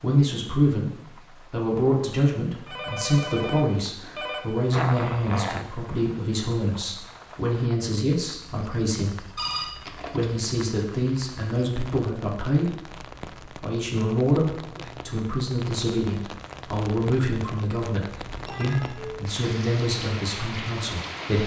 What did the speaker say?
When this was proven, they were brought to judgment and sent to the quarries, raising their hands to the property of his Holiness. When he answers yes, I praise him. When he sees that these and those people have not paid, I issue an order to imprison the disobedient. I will remove him from the government, him and certain members of the Supreme Council.